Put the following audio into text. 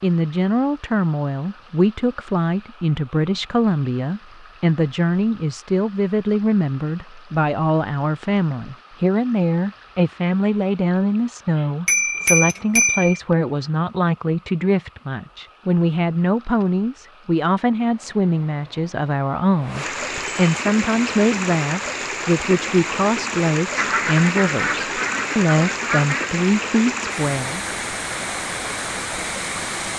In the general turmoil, we took flight into British Columbia, and the journey is still vividly remembered by all our family. Here and there, a family lay down in the snow, selecting a place where it was not likely to drift much. When we had no ponies, we often had swimming matches of our own, and sometimes made rafts with which we crossed lakes and rivers. Less than 3 feet square,